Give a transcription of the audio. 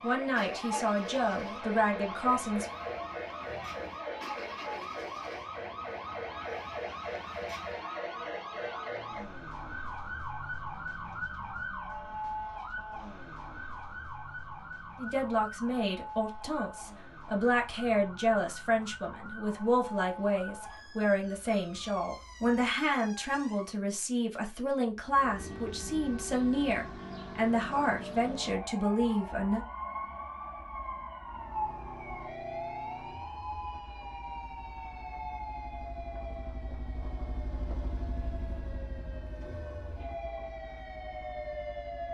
One night he saw Joe, the Ragged Crossings. Deadlock's maid, Hortense, a black-haired, jealous Frenchwoman with wolf-like ways, wearing the same shawl. When the hand trembled to receive a thrilling clasp which seemed so near, and the heart ventured to believe